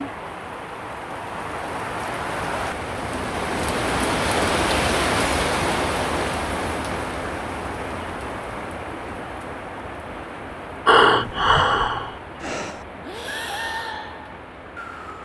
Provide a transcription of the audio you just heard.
(no speech)